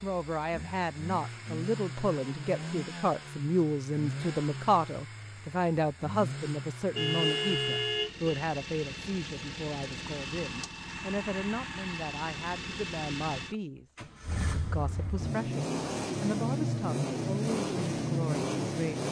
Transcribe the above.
Moreover, I have had not a little pulling to get through the carts and mules into the Mikado to find out the husband of a certain Monokita, who had had a fatal seizure before I was called in, and if it had not been that I had to demand my fees, gossip was fresher, and the barber's tongue always in glory and grace.